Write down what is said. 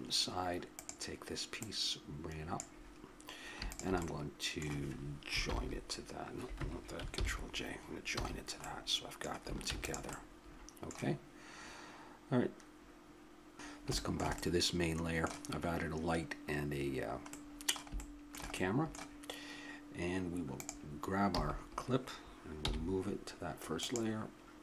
side, take this piece, bring it up, and I'm going to join it to that. Not that, Control J. I'm going to join it to that, so I've got them together. Okay? All right. Let's come back to this main layer. I've added a light and a camera, and we will grab our clip and we'll move it to that first layer,